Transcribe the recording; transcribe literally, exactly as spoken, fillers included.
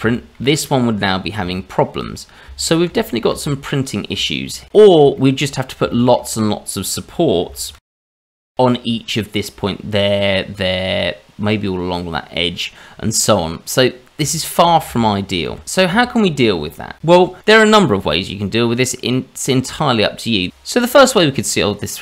print, this one would now be having problems. So we've definitely got some printing issues, or we just have to put lots and lots of supports on each of this point there, there, maybe all along that edge and so on. So this is far from ideal. So how can we deal with that? Well, there are a number of ways you can deal with this. It's entirely up to you. So the first way we could solve this